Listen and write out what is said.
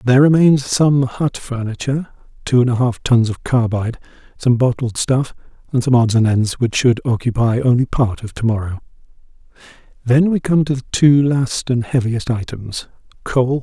There remains some hut furniture, 2.5 tons of carbide, some bottled stuff, and some odds and ends which should occupy only part of tomorrow. Then we come to the 2 last and heaviest items: coal